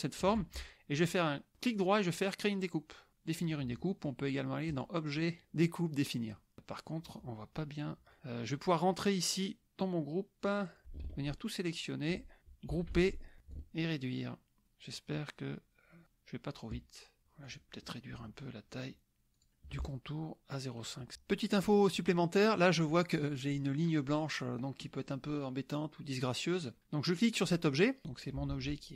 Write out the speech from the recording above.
cette forme, et je vais faire un clic droit et je vais faire créer une découpe. Définir une découpe, on peut également aller dans objet, découpe, définir. Par contre, on voit pas bien. Je vais pouvoir rentrer ici dans mon groupe, venir tout sélectionner, grouper et réduire. J'espère que je vais pas trop vite. Voilà, je vais peut-être réduire un peu la taille du contour à 0,5. Petite info supplémentaire, là je vois que j'ai une ligne blanche donc qui peut être un peu embêtante ou disgracieuse. Donc je clique sur cet objet, donc c'est mon objet qui